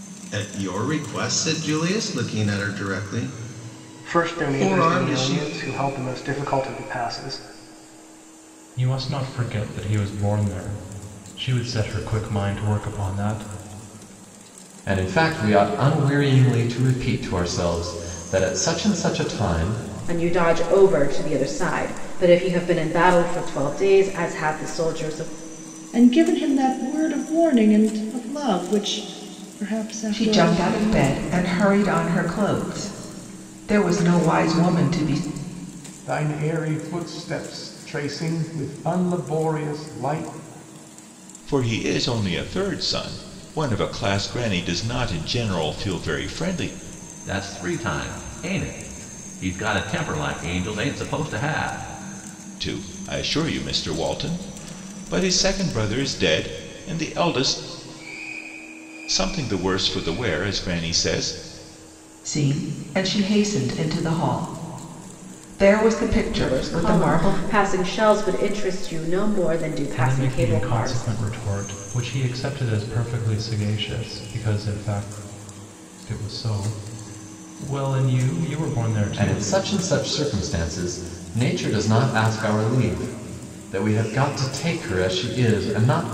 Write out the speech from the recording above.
At your request, said Julius, looking at her directly. First there may be aliens who held the most difficult of the passes. You must not forget that he was born there. She would set her quick mind to work upon that. And in fact, we ought unwearyingly to repeat to ourselves that at such and such a time, and you dodge over to the other side, but if you have been in battle for 12 days, as have the soldiers of... And given him that word of warning and of love, which perhaps after... She jumped out of bed and hurried on her clothes. There was no wise woman to be... Thine airy footsteps tracing with unlaborious light. For he is only a third son. One of a class granny does not in general feel very friendly. That's 3 times, ain't it? He's got a temper like angels ain't supposed to have. 2, I assure you, Mr. Walton. But his second brother is dead, and the eldest... something the worse for the wear, as Granny says. See, and she hastened into the hall. There was the picture with the marble. Passing shells would interest you no more than do passing cable cars. And making a consequent retort, which he accepted as perfectly sagacious, because in fact it was so. Well, and you were born there too. And in such and such circumstances, nature does not ask our leave, that we have got to take her as she is, and not